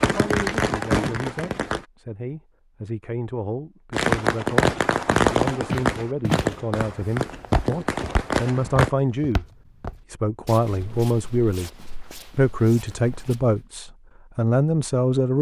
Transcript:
he said he, as he came to a halt before the record. The anger seemed already to have gone out of him. What? Then must I find you? He spoke quietly, almost wearily. The crew to take to the boats, and land themselves at a